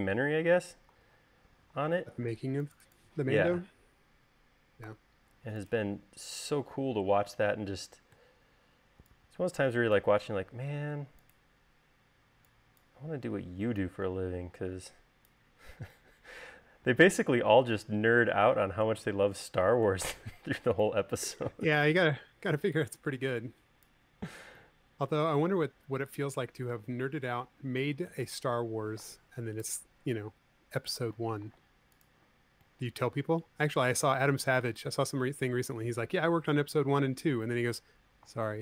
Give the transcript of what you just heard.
documentary, I guess, on it. The making of the Mando? Yeah. It has been so cool to watch that, and just, it's one of those times where you're like watching, like, man, I want to do what you do for a living, because they basically all just nerd out on how much they love Star Wars through the whole episode. Yeah, you gotta figure it's pretty good. Although I wonder what it feels like to have nerded out, made a Star Wars, and then it's, you know, episode 1. Do you tell people? Actually, I saw Adam Savage. I saw something recently. He's like, yeah, I worked on episode 1 and 2. And then he goes, sorry.